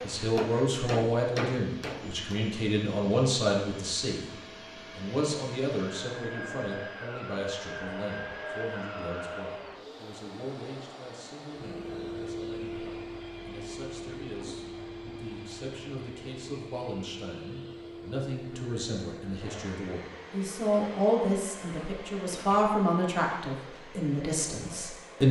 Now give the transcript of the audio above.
This hill rose from a wide lagoon, which communicated on one side with the sea, and was on the other separated from it only by a strip of land, 400 yards wide. There was a war waged by a single empire as the land, and as such there is, with the exception of the case of Wallenstein, nothing to resemble it in the history of the war. We saw all this, and the picture was far from unattractive in the distance.